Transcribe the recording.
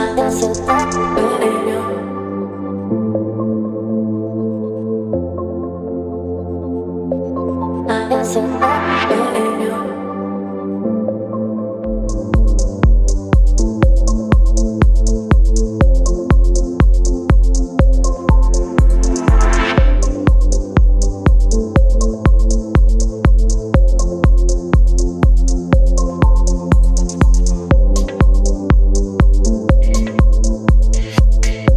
(no speech)